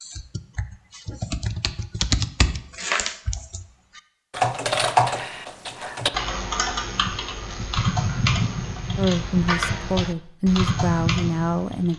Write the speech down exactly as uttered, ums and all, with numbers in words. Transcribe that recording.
Earth and he supported, and whose brow he now and